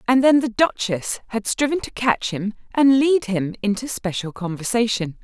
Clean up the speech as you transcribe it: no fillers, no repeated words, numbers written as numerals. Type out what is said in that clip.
and then the Duchess had striven to catch him and lead him into special conversation.